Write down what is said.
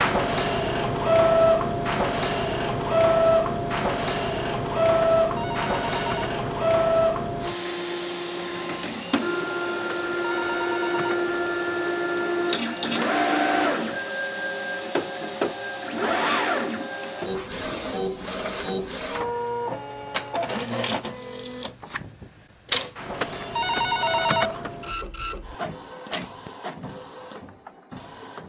(no speech)